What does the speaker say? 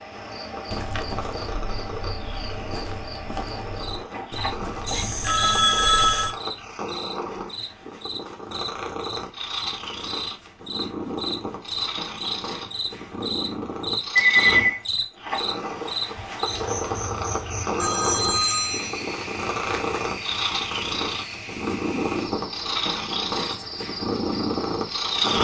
(no speech)